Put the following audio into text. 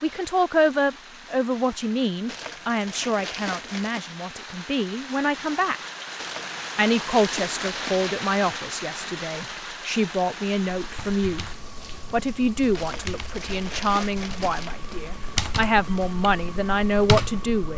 We can talk over what you mean. I am sure I cannot imagine what it can be when I come back. Annie Colchester called at my office yesterday. She brought me a note from you. But if you do want to look pretty and charming, why, my dear, I have more money than I know what to do with.